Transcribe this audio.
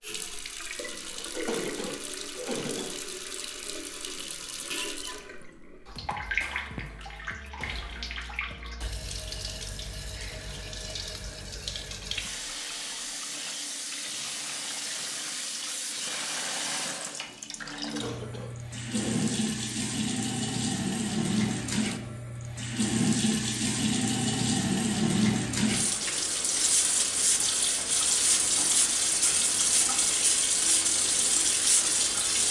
(no speech)